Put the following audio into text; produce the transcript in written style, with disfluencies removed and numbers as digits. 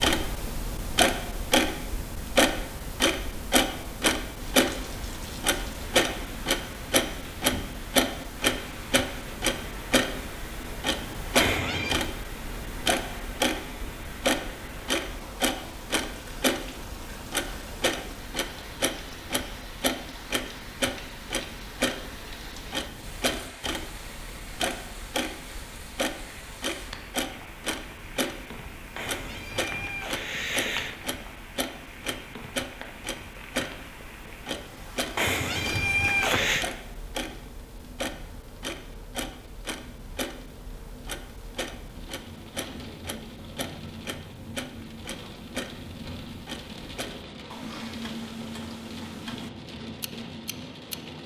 (no speech)